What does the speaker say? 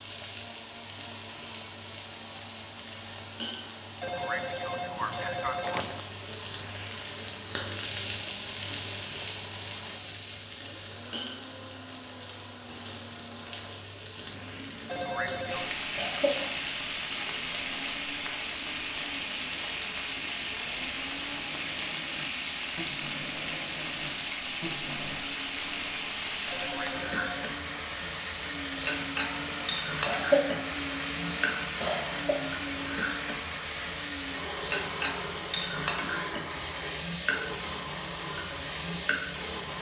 (no speech)